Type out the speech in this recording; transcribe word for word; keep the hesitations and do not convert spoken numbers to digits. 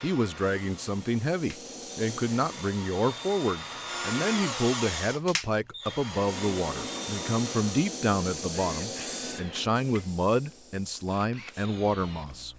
He was dragging something heavy and could not bring the oar forward. And then he pulled the head of a pike up above the water, and come from deep down at the bottom, and shine with mud and slime and water moss.